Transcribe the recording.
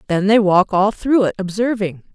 Then they walk all through it, observing.